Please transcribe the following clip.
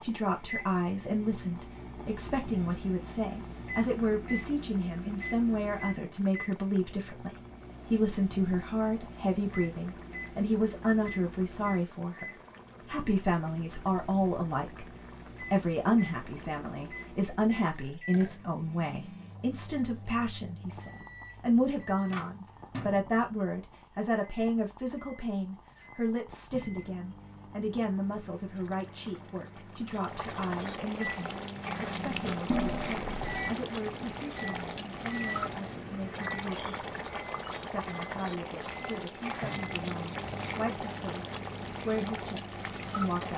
She dropped her eyes and listened, expecting what he would say, as it were beseeching him in some way or other to make her believe differently. He listened to her hard, heavy breathing, and he was unutterably sorry for her. Happy families are all alike. Every unhappy family is unhappy in its own way. Instant of passion, he said, and would have gone on, but at that word, as at a pang of physical pain, her lips stiffened again, and again the muscles of her right cheek worked. She dropped her eyes and listened, expecting what he would say, as it were beseeching him in some way or other to make her believe differently. Stepan Arkadyevitch stood a few seconds alone, wiped his face, squared his chest, and walked